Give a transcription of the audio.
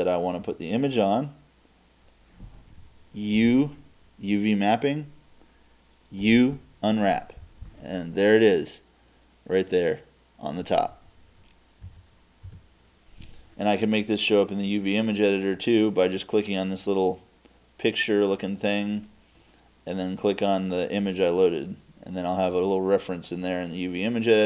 that I want to put the image on, UV mapping, unwrap, and there it is right there on the top. And I can make this show up in the UV image editor too by just clicking on this little picture looking thing and then click on the image I loaded, and then I'll have a little reference in there in the UV image editor.